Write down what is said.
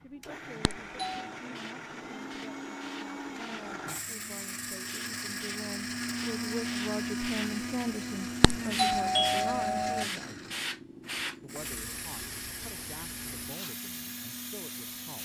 Çok with Roger Cameron Sanderson, when he has the alarm paradise. The weather is hot. Cut a gas to the bone of the meat and fill it with salt.